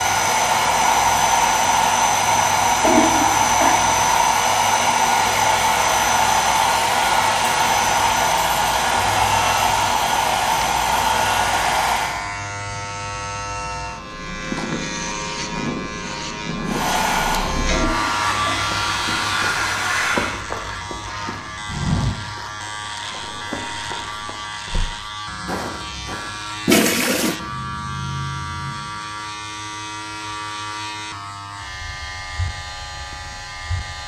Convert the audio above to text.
(no speech)